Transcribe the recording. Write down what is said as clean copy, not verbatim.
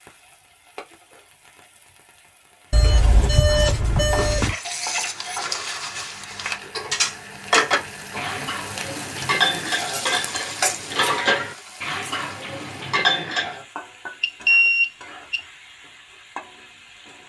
(no speech)